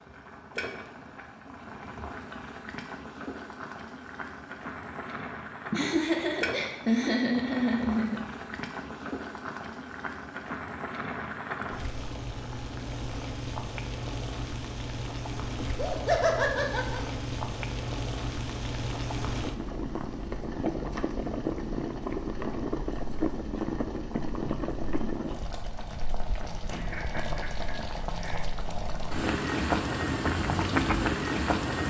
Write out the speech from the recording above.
(no speech)